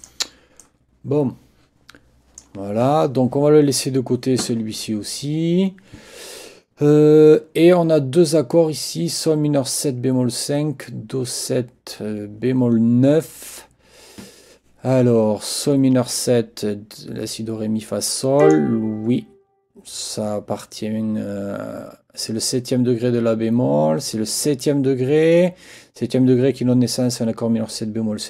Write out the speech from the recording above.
Bon. Voilà, donc on va le laisser de côté, celui-ci aussi. Et on a deux accords ici, Sol mineur 7 bémol 5, Do 7 bémol 9. Alors, Sol mineur 7, la Si Do Ré Mi Fa Sol, oui, ça appartient, c'est le 7e degré de La bémol, c'est le 7e degré qui donne naissance à un accord mineur 7 bémol